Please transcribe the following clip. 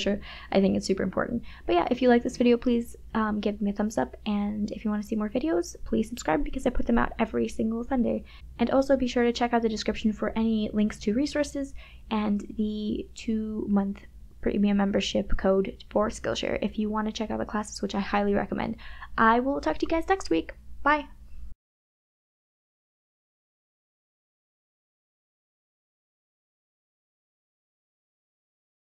sure. I think it's super important. But yeah, if you like this video, please give me a thumbs up, and if you want to see more videos, please subscribe because I put them out every single Sunday. And also be sure to check out the description for any links to resources and the 2-month premium membership code for Skillshare if you want to check out the classes, which I highly recommend. I will talk to you guys next week. Bye!